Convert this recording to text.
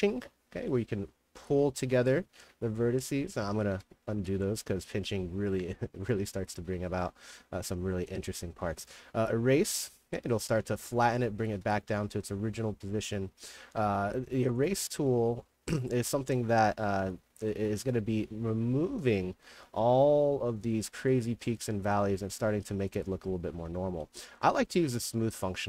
pinching, okay, where you can pull together the vertices. I'm going to undo those because pinching really starts to bring about some really interesting parts. Erase, okay, it'll start to flatten it, bring it back down to its original position. The erase tool is something that is going to be removing all of these crazy peaks and valleys and starting to make it look a little bit more normal. I like to use the smooth function